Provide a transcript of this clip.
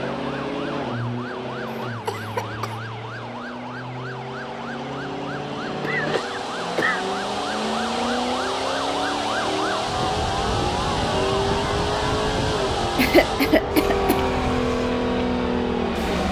(no speech)